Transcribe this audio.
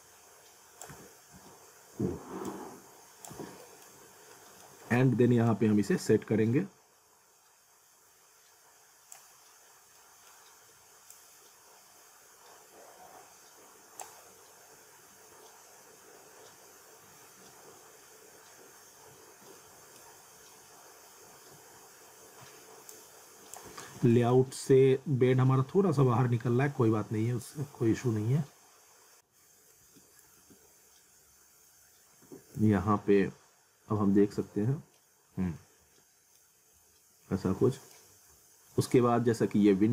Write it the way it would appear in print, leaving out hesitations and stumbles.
And then यहां पे हम इसे सेट करेंगे। लेआउट से बेड हमारा थोड़ा सा बाहर निकल रहा है, कोई बात नहीं है, उससे कोई इशू नहीं है। यहाँ पे अब हम देख सकते हैं ऐसा कुछ। उसके बाद जैसा कि ये विंडो